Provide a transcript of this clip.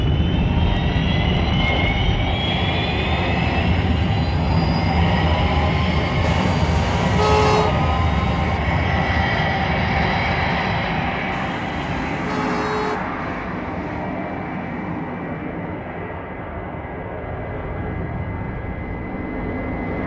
(no speech)